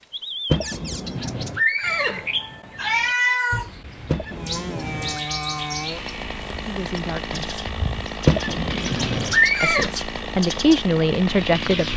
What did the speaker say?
He was in darkness. And occasionally interjected a